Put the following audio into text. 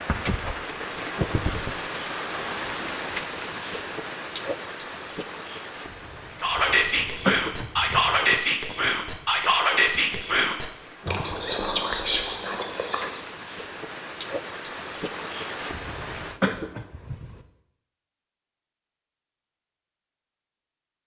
(no speech)